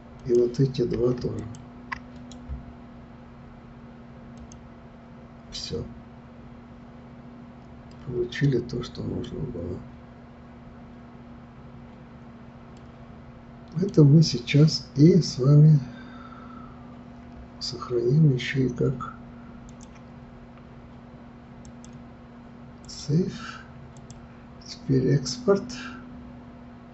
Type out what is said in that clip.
И вот эти два тоже. Все. Получили то, что нужно было. Это мы сейчас и с вами сохраним еще и как сейф. Теперь экспорт.